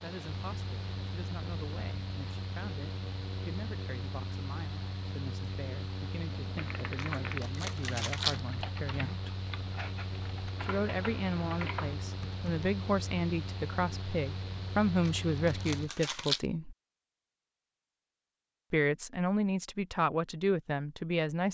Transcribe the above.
That is impossible. She does not know the way, and if she found it, she could never carry the box a mile," said Mrs. Bear, beginning to think that her new idea might be rather a hard one to carry out. She rode every animal on the place, from the big horse Andy to the cross pig, from whom she was rescued with difficulty. Spirits, and only needs to be taught what to do with them to be as nice